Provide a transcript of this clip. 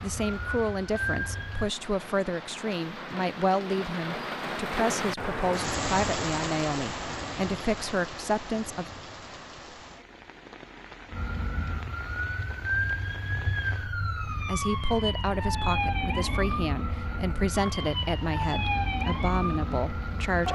The same cruel indifference, pushed to a further extreme, might well lead him to press his proposals privately on Naomi, and to fix her acceptance of as he pulled it out of his pocket with his free hand and presented it at my head. Abominable charge